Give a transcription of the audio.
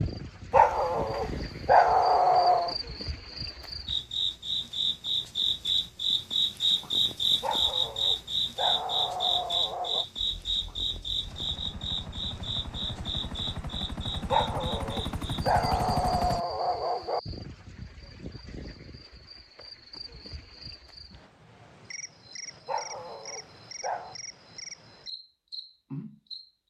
(no speech)